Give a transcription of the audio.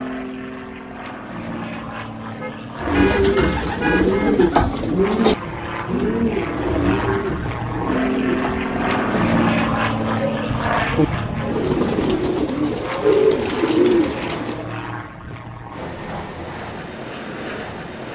(no speech)